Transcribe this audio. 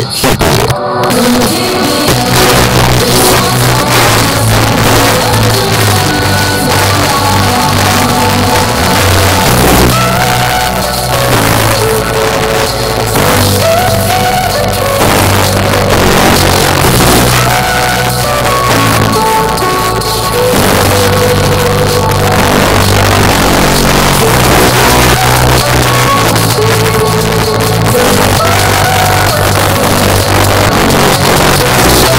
(no speech)